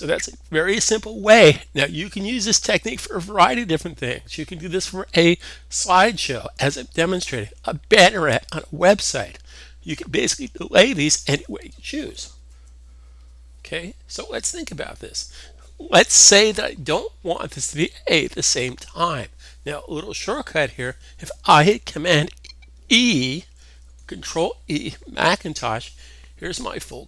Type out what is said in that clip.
So that's a very simple way. Now you can use this technique for a variety of different things. You can do this for a slideshow, as I'm demonstrating, a banner ad on a website. You can basically delay these any way you choose. Okay, so let's think about this. Let's say that I don't want this to be at the same time. Now a little shortcut here, if I hit Command E, Control E, Macintosh, here's my full